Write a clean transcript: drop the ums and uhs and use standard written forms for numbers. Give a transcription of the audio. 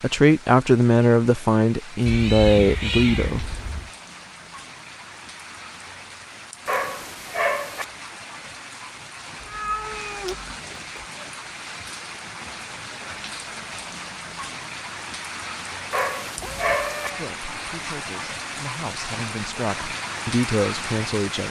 a trait after the manner of the find in the Guido. Look, 2 churches and a house having been struck. The details cancel each other.